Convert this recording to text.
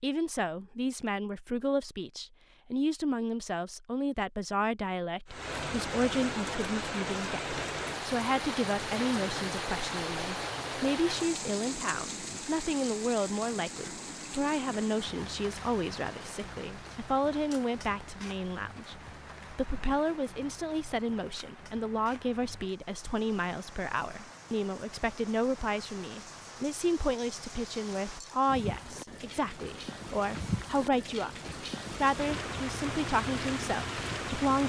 Even so, these men were frugal of speech, and used among themselves only that bizarre dialect whose origin I couldn't even get, so I had to give up any notions of questioning them. Maybe she is ill in town. Nothing in the world more likely, for I have a notion she is always rather sickly. I followed him and went back to the main lounge. The propeller was instantly set in motion, and the log gave our speed as 20 miles per hour. Nemo expected no replies from me, and it seemed pointless to pitch in with, "Ah, yes, exactly," or "How right you are." Rather, he was simply talking to himself, with long